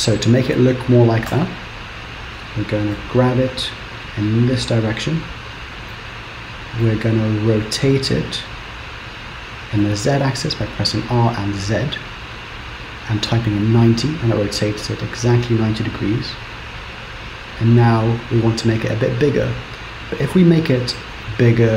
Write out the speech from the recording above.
So to make it look more like that, we're going to grab it in this direction. We're going to rotate it in the Z-axis by pressing R and Z and typing in 90, and it rotates it exactly 90 degrees. And now we want to make it a bit bigger. But if we make it bigger